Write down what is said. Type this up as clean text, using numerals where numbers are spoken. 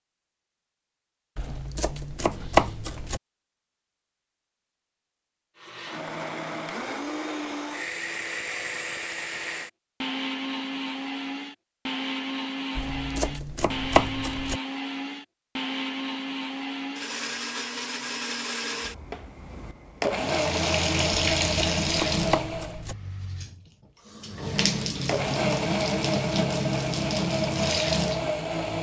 (no speech)